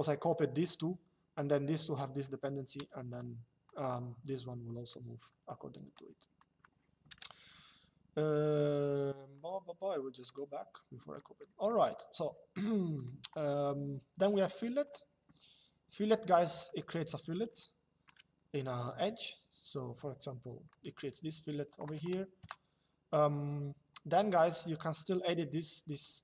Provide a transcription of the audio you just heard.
I copy these two, and then these two have this dependency, and then this one will also move according to it. I will just go back before I copy it. All right, so then we have fillet. Fillet, guys, it creates a fillet in an edge. So, for example, it creates this fillet over here. Then, guys, you can still edit this